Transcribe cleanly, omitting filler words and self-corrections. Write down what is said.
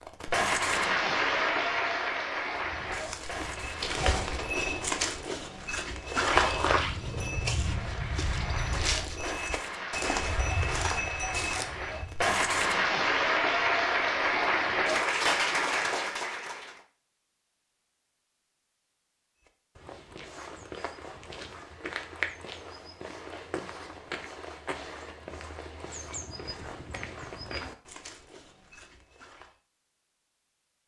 (no speech)